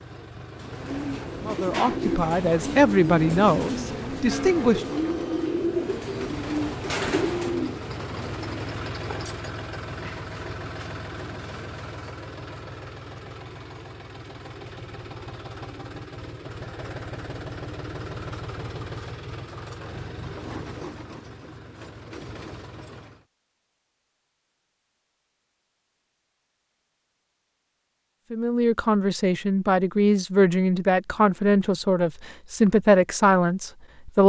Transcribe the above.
Mother occupied, as everybody knows. Distinguished... Familiar conversation by degrees verging into that confidential sort of sympathetic silence. The